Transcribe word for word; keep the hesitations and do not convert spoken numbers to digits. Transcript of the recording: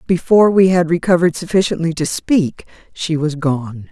Before we had recovered sufficiently to speak, she was gone.